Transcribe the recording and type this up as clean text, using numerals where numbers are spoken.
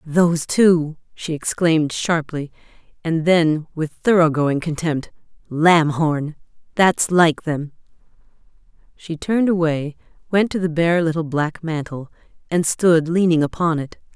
"Those two," she exclaimed sharply, and then, with thoroughgoing contempt, "Lamhorn. That's like them." She turned away, went to the bare little black mantle, and stood leaning upon it.